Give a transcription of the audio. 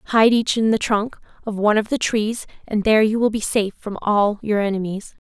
Hide each in the trunk of one of the trees, and there you will be safe from all your enemies.